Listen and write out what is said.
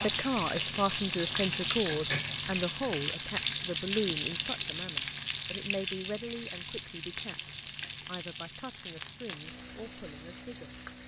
The car is fastened to the centre cord and the hole attached to the balloon in such a manner that it may be readily and quickly detached, either by touching a spring or pulling a trigger.